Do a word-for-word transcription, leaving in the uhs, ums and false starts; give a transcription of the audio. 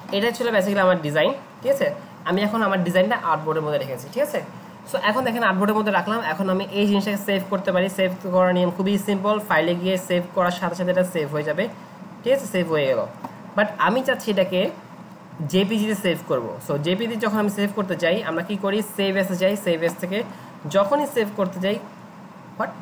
এটা ছিল বেসিক্যালি আমার ডিজাইন, ঠিক আছে। আমি এখন আমার ডিজাইনটা আর্টবোর্ডের মধ্যে রেখেছি, ঠিক আছে। সো এখন দেখেন আর্টবোর্ডের মধ্যে রাখলাম। এখন আমি এই জিনিসটাকে সেভ করতে পারি। সেভ করার নিয়ম খুবই সিম্পল, ফাইলে গিয়ে সেভ করার সাথে সাথে এটা সেভ হয়ে যাবে, ঠিক আছে। সেভ হয়ে গেল, বাট আমি চাচ্ছি এটাকে জেপিজিতে সেভ করব। সো জেপিজি যখন আমি সেভ করতে চাই আমরা কি করি, সেভ এসে যাই। সেভ এস থেকে যখনই সেভ করতে যাই, বাট